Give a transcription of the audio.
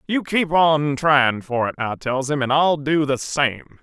You keep on trying for it, I tells him, and I'll do the same.